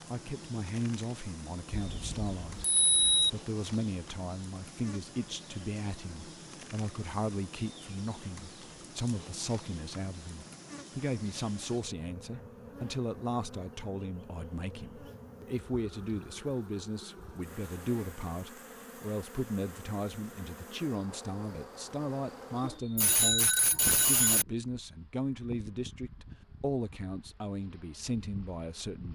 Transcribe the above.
I kept my hands off him on account of Starlight, but there was many a time my fingers itched to be at him, and I could hardly keep from knocking some of the sulkiness out of him. He gave me some saucy answer, until at last I told him I'd make him. If we're to do the swell business, we'd better do it apart, or else put an advertisement into the Cheer-on Star that Starlight, Marston and Co. is giving up business and going to leave the district, all accounts owing to be sent in by a certain